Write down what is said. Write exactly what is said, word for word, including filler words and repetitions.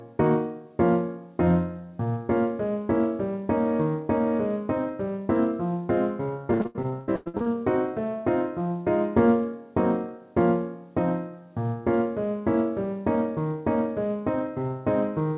(no speech)